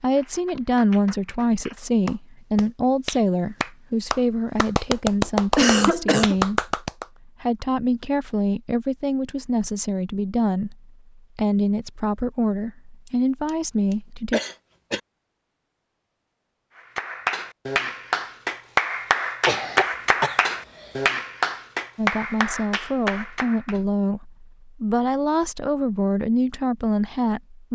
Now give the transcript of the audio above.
I had seen it done once or twice at sea; and an old sailor, whose favor I had taken some pains to gain, had taught me carefully everything which was necessary to be done, and in its proper order, and advised me to take I got myself furled, and went below; but I lost overboard a new tarpaulin hat,